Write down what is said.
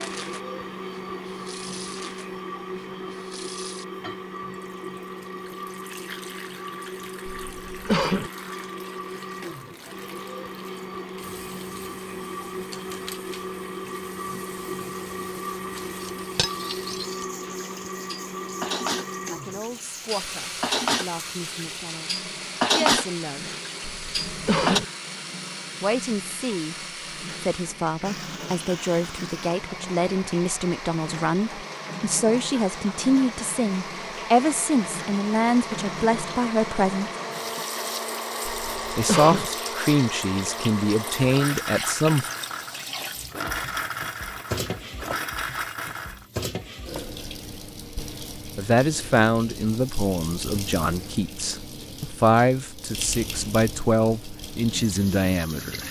Squatter, laughed Mr. McDonald. Yes and no. Wait and see, said his father, as they drove through the gate which led into Mr. McDonald's run. And so she has continued to sing, ever since, in the lands which are blessed by her presence. A soft cream cheese can be obtained at some... that is found in the poems of John Keats, 5 to 6 by 12 inches in diameter.